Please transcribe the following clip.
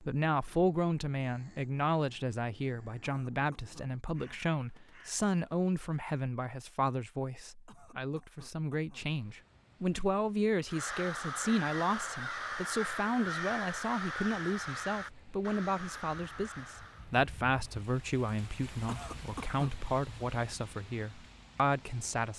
but now full grown to man, acknowledged as I hear by John the Baptist and in public shown, son owned from heaven by his father's voice, I looked for some great change. When 12 years he scarce had seen, I lost him, but so found as well I saw he could not lose himself, but went about his father's business. That fast to virtue I impute not, or count part of what I suffer here. God can satisfy.